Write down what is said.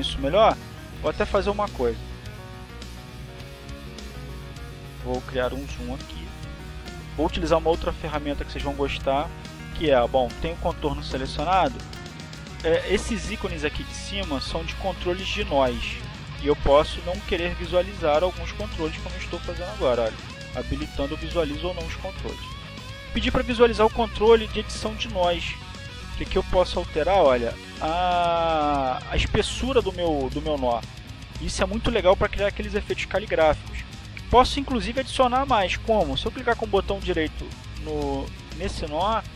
isso melhor, vou até fazer uma coisa. Vou criar um zoom aqui. Vou utilizar uma outra ferramenta que vocês vão gostar, que é, bom, tem o contorno selecionado. Esses ícones aqui de cima são de controles de nós. E eu posso não querer visualizar alguns controles como eu estou fazendo agora. Olha, habilitando eu visualizo ou não os controles. Pedir para visualizar o controle de edição de nós. Que aqui eu posso alterar, olha, a espessura do meu nó. Isso é muito legal para criar aqueles efeitos caligráficos. Posso inclusive adicionar mais, como? Se eu clicar com o botão direito nesse nó,